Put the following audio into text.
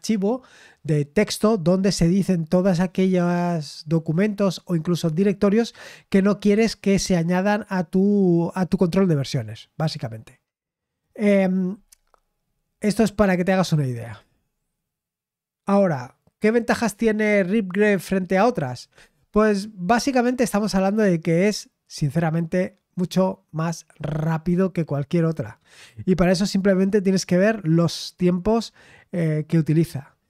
archivo de texto donde se dicen todas aquellos documentos o incluso directorios que no quieres que se añadan a tu control de versiones, básicamente. Esto es para que te hagas una idea. Ahora, ¿qué ventajas tiene ripgrep frente a otras? Pues básicamente estamos hablando de que es, sinceramente, mucho más rápido que cualquier otra. Y para eso simplemente tienes que ver los tiempos que utiliza.